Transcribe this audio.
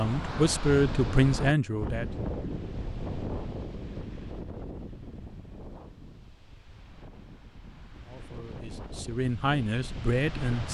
whispered to Prince Andrew that offer His Serene Highness bread and